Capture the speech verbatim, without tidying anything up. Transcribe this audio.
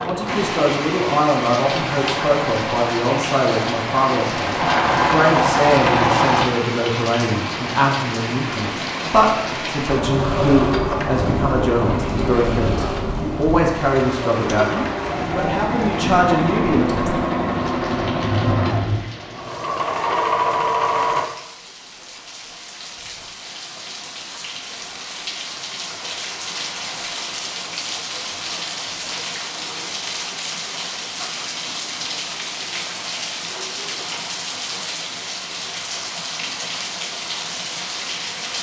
Monte Cristo's little island I've often heard spoke of by the old sailors my father went with, a grain of sand in the centre of the Mediterranean, an atom of influence. But, said Benson, who has become a journalist, very flippant, you always carry this job about you, but how can you charge a Nubian to...